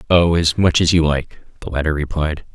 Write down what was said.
"Oh, as much as you like," the latter replied.